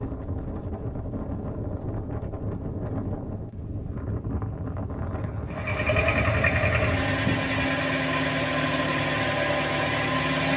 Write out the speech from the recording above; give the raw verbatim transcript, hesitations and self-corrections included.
(no speech)